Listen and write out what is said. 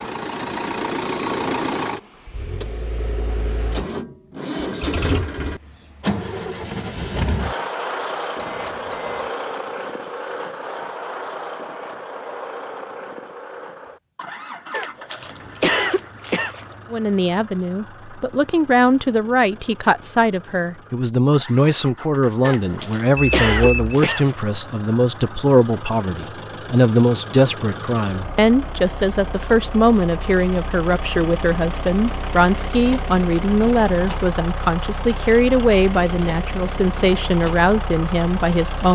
One in the avenue, but looking round to the right, he caught sight of her. It was the most noisome quarter of London, where everything wore the worst impress of the most deplorable poverty, and of the most desperate crime. And, just as at the first moment of hearing of her rupture with her husband, Vronsky, on reading the letter, was unconsciously carried away by the natural sensation aroused in him by his own